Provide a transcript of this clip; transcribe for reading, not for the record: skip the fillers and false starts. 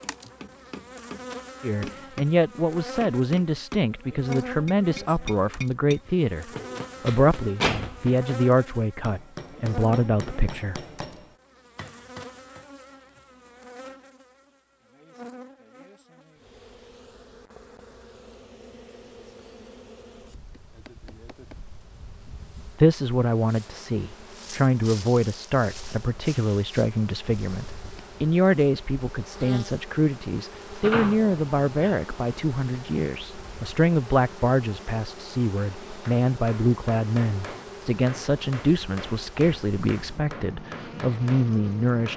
and yet what was said was indistinct because of the tremendous uproar from the great theatre. Abruptly, the edge of the archway cut and blotted out the picture. This is what I wanted to see, trying to avoid a start at a particularly striking disfigurement. In your days people could stand such crudities. They were nearer the barbaric by 200 years. A string of black barges passed seaward, manned by blue-clad men. Against such inducements was scarcely to be expected of meanly nourished